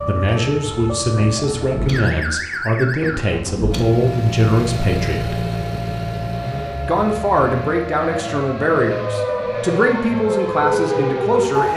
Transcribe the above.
The measures which Sunesis recommends are the dictates of a bold and generous patriot. Gone far to break down external barriers, to bring peoples and classes into closer